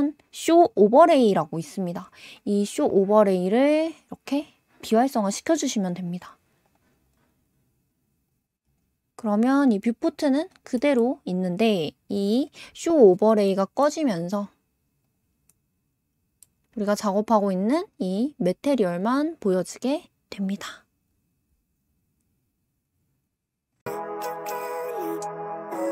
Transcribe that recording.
쇼 오버레이라고 있습니다. 이 쇼 오버레이를 이렇게 비활성화 시켜주시면 됩니다. 그러면 이 뷰포트는 그대로 있는데 이 쇼 오버레이가 꺼지면서 우리가 작업하고 있는 이 매테리얼만 보여지게 됩니다.